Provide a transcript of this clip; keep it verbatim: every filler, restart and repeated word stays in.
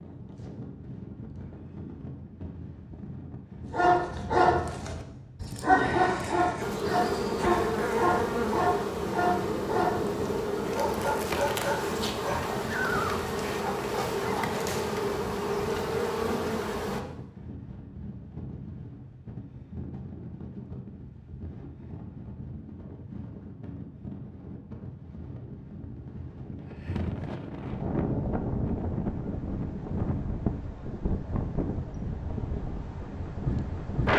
(no speech)